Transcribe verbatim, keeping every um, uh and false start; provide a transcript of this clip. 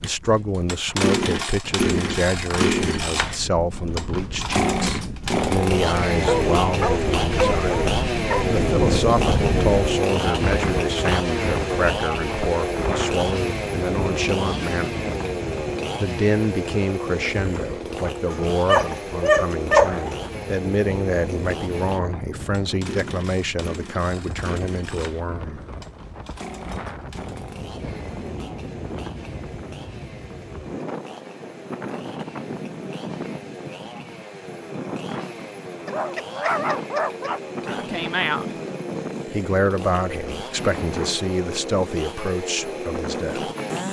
The struggle in the smoke had pictured an exaggeration of itself on the bleached cheeks and in the eyes, wild with anxiety. The philosophical tall soldier measured the sandwich of cracker and pork and swallowed it in a nonchalant manner. The din became crescendo, like the roar of an oncoming train. Admitting that he might be wrong, a frenzied declamation of the kind would turn him into a worm. Came out. He glared about him, expecting to see the stealthy approach of his death.